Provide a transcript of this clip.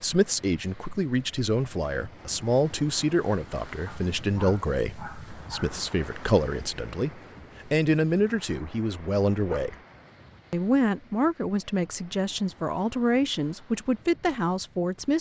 Smith's agent quickly reached his own flyer, a small two-seater ornithopter finished in dull gray, Smith's favorite color, incidentally, and in a minute or two he was well underway. They went, Margaret was to make suggestions for alterations which would fit the house for its mistress.